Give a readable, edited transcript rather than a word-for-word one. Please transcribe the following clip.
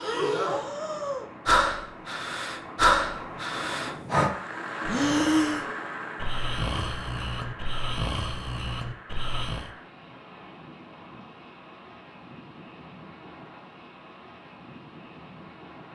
(no speech)